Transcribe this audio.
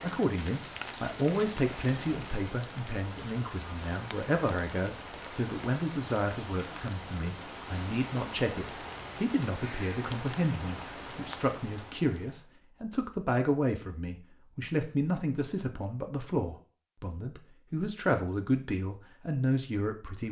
Accordingly, I always take plenty of paper and pens and ink with me now wherever I go, so that when the desire for work comes to me, I need not check it. He did not appear to comprehend me, which struck me as curious, and took the bag away from me, which left me nothing to sit upon but the floor. Bondant, who has travelled a good deal and knows Europe pretty